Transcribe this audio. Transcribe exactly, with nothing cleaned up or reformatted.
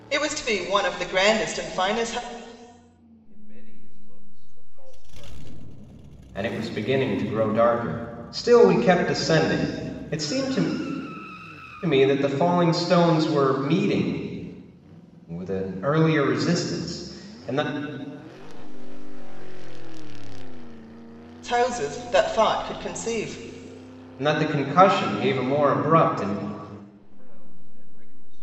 It was to be one of the grandest and finest... And it was beginning to grow darker. Still we kept descending. It seemed to me that the falling stones were meeting with an earlier resistance, and that houses that thought could conceive. And that the concussion gave a more abrupt and